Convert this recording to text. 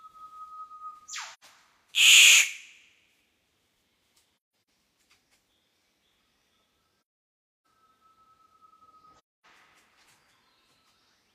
(no speech)